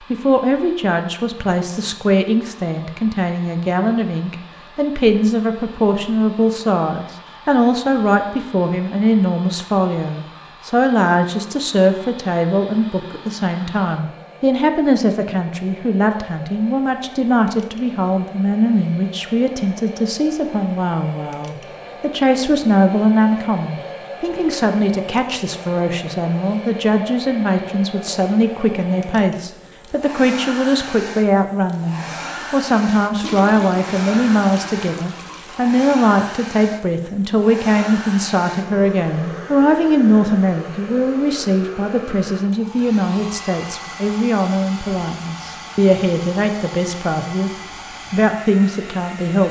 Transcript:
Before every judge was placed a square inkstand containing a gallon of ink and pens of a proportionable size, and also right before him an enormous folio, so large as to serve for table and book at the same time. The inhabitants of the country, who loved hunting, were much delighted to behold the manner in which we attempted to seize upon Wauwau. The chase was noble and uncommon. Thinking suddenly to catch this ferocious animal, the judges and matrons would suddenly quicken their pace, but the creature would as quickly outrun them, or sometimes fly away for many miles together, and then alight to take breath until we came within sight of her again. Arriving in North America, we were received by the President of the United States with every honour and politeness. "Be ahead, it ain't the best part of you," about things that can't be helped.